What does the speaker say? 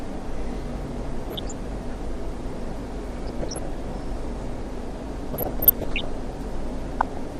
(no speech)